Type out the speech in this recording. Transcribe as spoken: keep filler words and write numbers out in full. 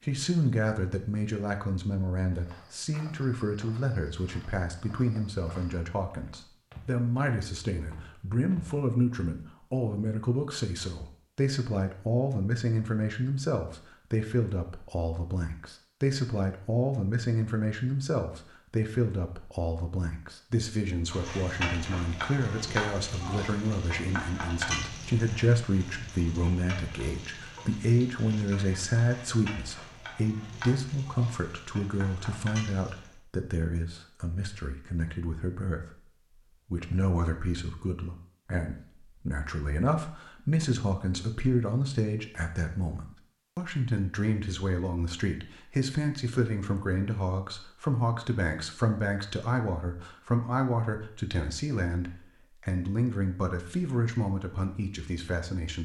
She soon gathered that Major Lackland's memoranda seemed to refer to letters which had passed between himself and Judge Hawkins. "They're mighty sustaining, brim full of nutriment. All the medical books say so." They supplied all the missing information themselves. They filled up all the blanks. They supplied all the missing information themselves. They filled up all the blanks. This vision swept Washington's mind clear of its chaos of glittering rubbish in an instant. She had just reached the romantic age, the age when there is a sad sweetness, a dismal comfort to a girl to find out that there is a mystery connected with her birth, which no other piece of good luck. And, naturally enough, Missus Hawkins appeared on the stage at that moment. Washington dreamed his way along the street, his fancy flitting from grain to hogs, from hogs to banks, from banks to Eyewater, from Eyewater to Tennessee land, and lingering but a feverish moment upon each of these fascinations